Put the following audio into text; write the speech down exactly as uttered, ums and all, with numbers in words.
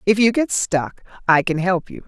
If you get stuck, I can help you.